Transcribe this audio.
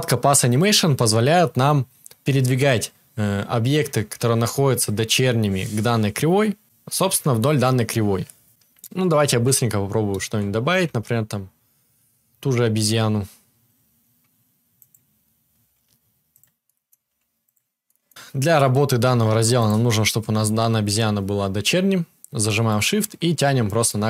Path Animation позволяет нам передвигать объекты, которые находятся дочерними к данной кривой, собственно, вдоль данной кривой. Ну, давайте я быстренько попробую что-нибудь добавить, например, там ту же обезьяну. Для работы данного раздела нам нужно, чтобы у нас данная обезьяна была дочерним. Зажимаем Shift и тянем просто на